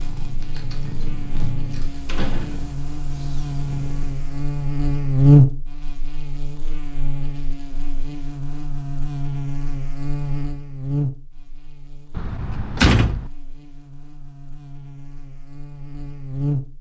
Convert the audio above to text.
(no speech)